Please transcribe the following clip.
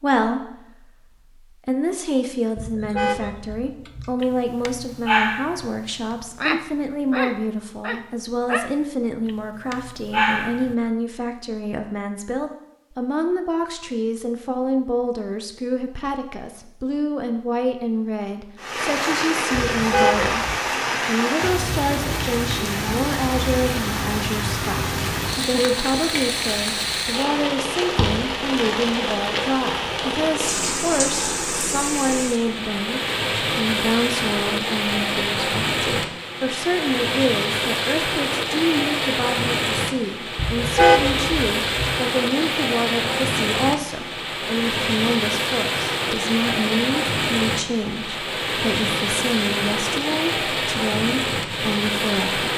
Well, in this hayfields and manufactory, only like most of Madame How's workshops, infinitely more beautiful, as well as infinitely more crafty than any manufactory of man's build. Among the box trees and fallen boulders grew hepaticas, blue and white and red, such as you see in the garden, and little stars of gentian more azure than the azure sky. They would probably say, the water is sinking and leaving the ball dry, because, of course, someone made them, and the ground swirled and the responsive. For certain it is that earthquakes do move the bottom of the sea, and certain too that they move the water of the sea also, and with tremendous force, does not move nor change, but is the same yesterday, today, and forever.